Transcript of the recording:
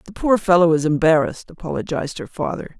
The poor fellow is embarrassed, apologized her father.